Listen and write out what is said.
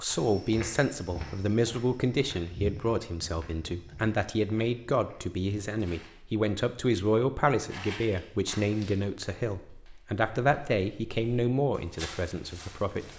Saul being sensible of the miserable condition he had brought himself into, and that he had made God to be his enemy, he went up to his royal palace at Gibeah, which name denotes a hill. And after that day he came no more into the presence of the prophet.